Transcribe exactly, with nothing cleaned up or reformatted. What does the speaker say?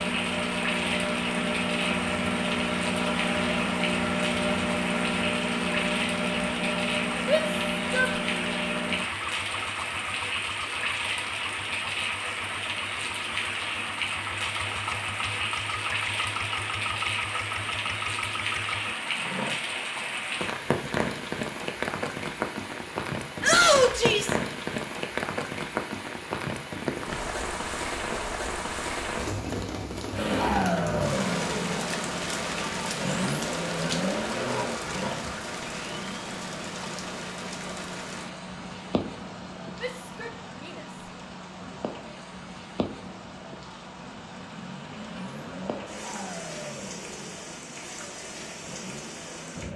(no speech)